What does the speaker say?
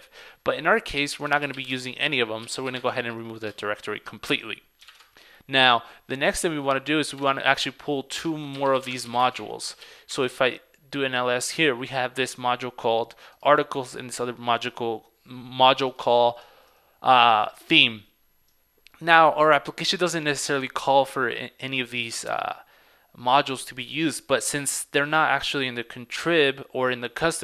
But in our case, we're not going to be using any of them, so we're going to go ahead and remove that directory completely. Now, the next thing we want to do is we want to actually pull 2 more of these modules. So if I do an ls here, we have this module called articles and this other module called theme. Now, our application doesn't necessarily call for any of these modules to be used, but since they're not actually in the contrib or in the custom